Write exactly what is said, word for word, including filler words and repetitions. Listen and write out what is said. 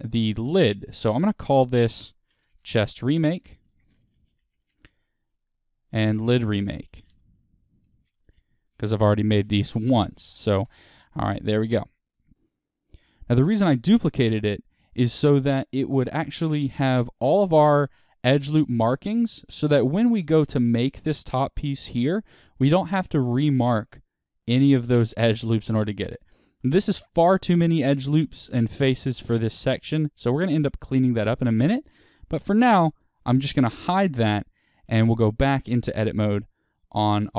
the lid. So I'm going to call this chest remake and lid remake, because I've already made these once. So, all right, there we go. Now, the reason I duplicated it is so that it would actually have all of our edge loop markings, so that when we go to make this top piece here, we don't have to remark any of those edge loops in order to get it. This is far too many edge loops and faces for this section, so we're going to end up cleaning that up in a minute. But for now, I'm just going to hide that, and we'll go back into edit mode on